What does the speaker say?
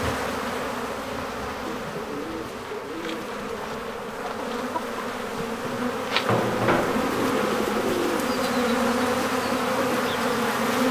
(no speech)